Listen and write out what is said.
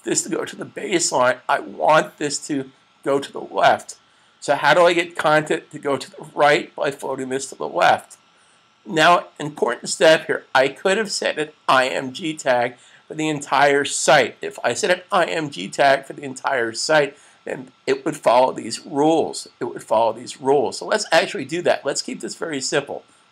this to go to the baseline. I want this to go to the left. So how do I get content to go to the right? By floating this to the left. Now, important step here. I could have set an IMG tag for the entire site. If I set an IMG tag for the entire site, then it would follow these rules. It would follow these rules. So let's actually do that. Let's keep this very simple.